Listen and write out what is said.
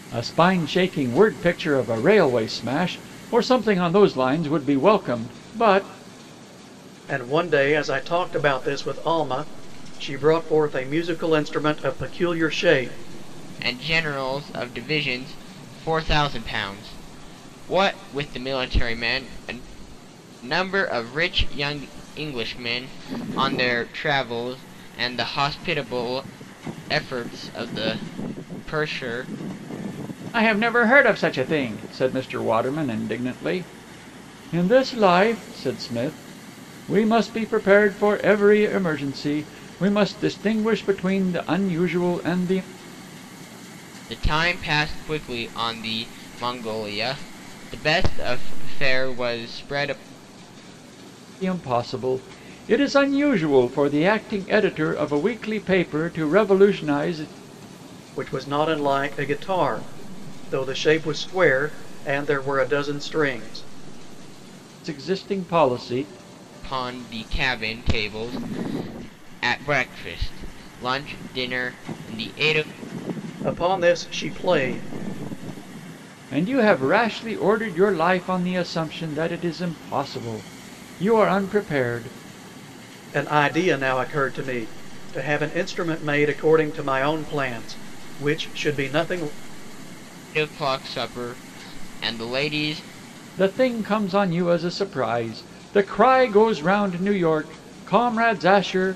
A spine-shaking word picture of a railway smash, or something on those lines, would be welcomed, but... And one day, as I talked about this with Alma, she brought forth a musical instrument of peculiar shape. And generals of divisions, 4,000 pounds. What with the military men, a number of rich young Englishmen on their travels, and the hospitable efforts of the purser. "I have never heard of such a thing," said Mr. Waterman indignantly. "In this life," said Smith, "we must be prepared for every emergency. We must distinguish between the unusual and the..." The time passed quickly on the Mongolia. The best of fare was spread upon the impossible. It is unusual for the acting editor of a weekly paper to revolutionize, which was not unlike a guitar, though the shape was square and there were a dozen strings. Its existing policy upon the cabin tables at breakfast, lunch, dinner, and the 8 Upon this she played. And you have rashly ordered your life on the assumption that it is impossible. You are unprepared. An idea now occurred to me, to have an instrument made according to my own plans, which should be nothing 8 o'clock supper, and the ladies... The thing comes on you as a surprise. The cry goes round New York, "Comrades Asher,